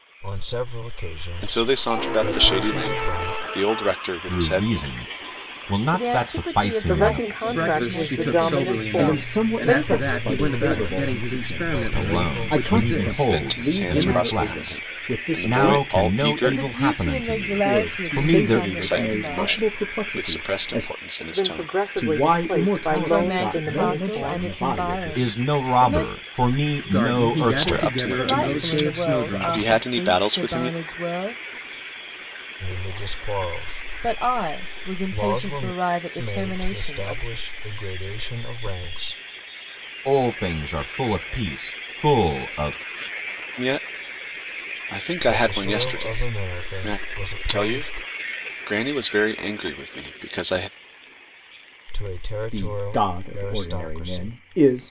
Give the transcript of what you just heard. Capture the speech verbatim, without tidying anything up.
on several occasions. And so they sauntered out of the shady lane, the old rector with his head. Will not that suffice him? Breakfast she took soberly enough, and after that he went about getting his experiment alone. I trust this. Then took his hands across with this. Now can no evil happen unto me. For me there is excitement and emotion, with suppressed importance in his tone. To why immortality is no robber, for me no earthster up to the Have you had any battles with him? Religious quarrels. But I was impatient to arrive at the termination. To establish the gradation of ranks. All things are full of peace, full of... Yeah, I think I had one yesterday. May I tell you? Granny was very angry with me because I had... To a territorial the God of ordinary men is